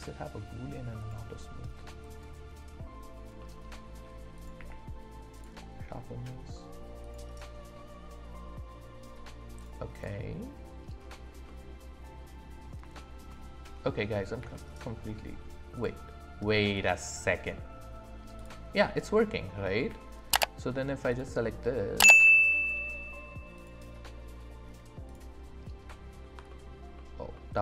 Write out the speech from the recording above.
Does it have a Boolean and not a smooth? Sharpness. Okay. Okay, guys, I'm completely. Wait a second. Yeah, it's working, right? So then if I just select this.